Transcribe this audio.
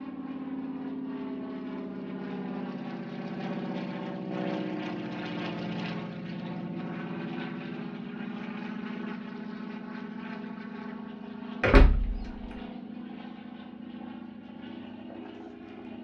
(no speech)